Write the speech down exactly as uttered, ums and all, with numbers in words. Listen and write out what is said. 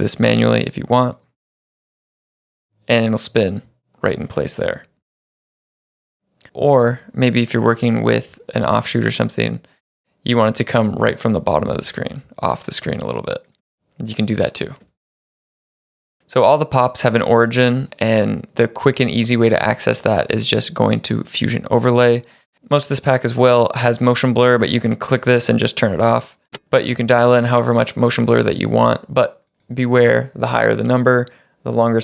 this manually if you want, and it'll spin right in place there. Or maybe if you're working with an offshoot or something, you want it to come right from the bottom of the screen, off the screen a little bit. You can do that too. So all the pops have an origin, and the quick and easy way to access that is just going to Fusion Overlay. Most of this pack as well has motion blur, but you can click this and just turn it off. But you can dial in however much motion blur that you want, but beware, the higher the number, the longer